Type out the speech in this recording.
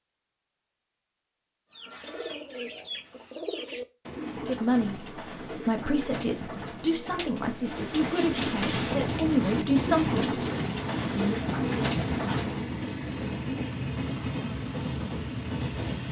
Good money. My precept is, do something, my sister. Do good if you can. But anyway, do something.